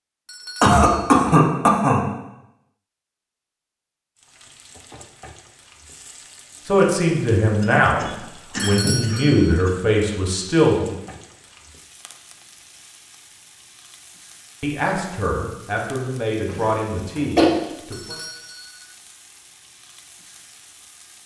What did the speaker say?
So it seemed to him now, when he knew that her face was still. He asked her, after the maid had brought him the tea, to